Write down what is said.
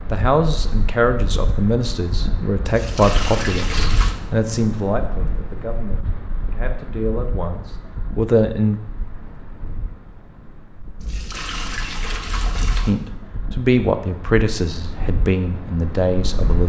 The houses and carriages of the ministers were attacked by the populace, and it seemed likely that the government would have to deal at once with an intent to be what their predecessors had been in the days of Elizabeth.